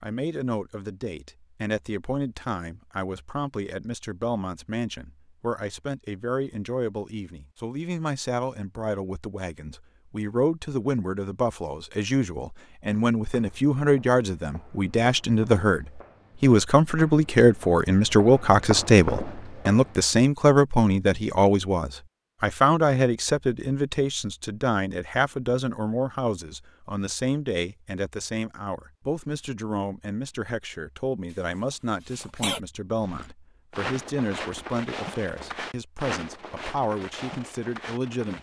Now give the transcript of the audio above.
I made a note of the date, and at the appointed time I was promptly at Mr. Belmont's mansion, where I spent a very enjoyable evening. So leaving my saddle and bridle with the wagons, we rode to the windward of the buffaloes, as usual, and when within a few hundred yards of them, we dashed into the herd. He was comfortably cared for in Mr. Wilcox's stable, and looked the same clever pony that he always was. I found I had accepted invitations to dine at half a dozen or more houses on the same day and at the same hour. Both Mr. Jerome and Mr. Hecksher told me that I must not disappoint Mr. Belmont, for his dinners were splendid affairs, his presence a power which he considered illegitimate.